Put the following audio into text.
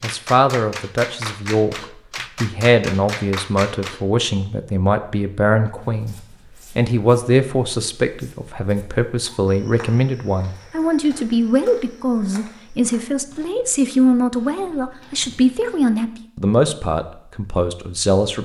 As father of the Duchess of York, he had an obvious motive for wishing that there might be a barren queen, and he was therefore suspected of having purposefully recommended one. I want you to be well because, in the first place, if you are not well, I should be very unhappy. For the most part, composed of zealous